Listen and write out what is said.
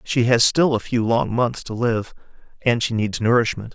She has still a few long months to live, and she needs nourishment.